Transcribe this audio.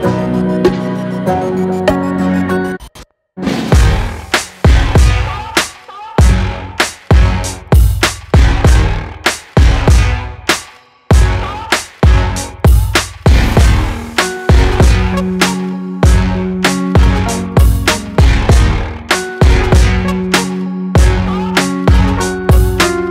(no speech)